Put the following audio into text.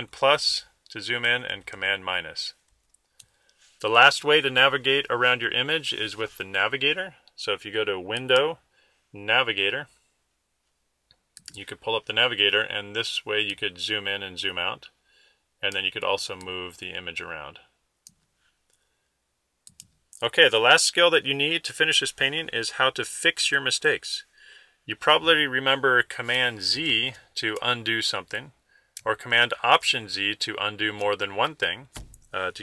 plus to zoom in and Command minus. The last way to navigate around your image is with the navigator. So if you go to Window, Navigator, you could pull up the navigator, and this way you could zoom in and zoom out, and then you could also move the image around. Okay, the last skill that you need to finish this painting is how to fix your mistakes. You probably remember Command Z to undo something, or Command Option Z to undo more than one thing, to